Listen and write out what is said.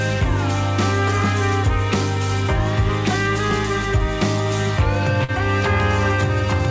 (no speech)